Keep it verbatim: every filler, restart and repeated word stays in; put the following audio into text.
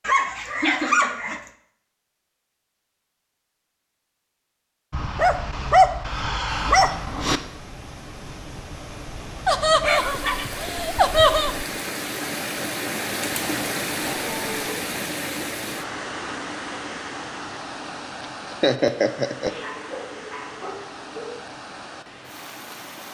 Ha ha ha ha.